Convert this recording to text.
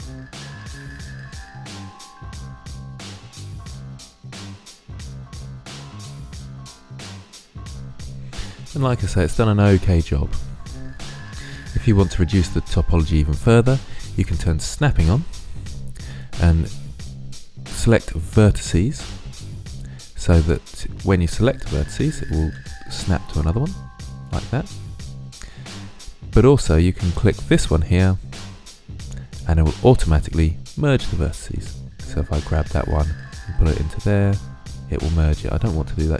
And like I say, it's done an okay job. If you want to reduce the topology even further, you can turn snapping on and select vertices, so that when you select vertices it will snap to another one, like that. But also you can click this one here and it will automatically merge the vertices. So if I grab that one and put it into there, it will merge it. I don't want to do that